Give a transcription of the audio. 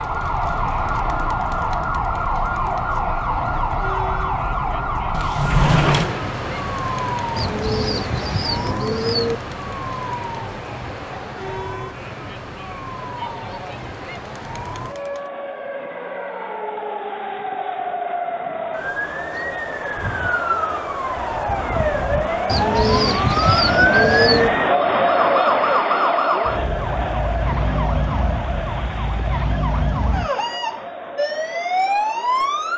(no speech)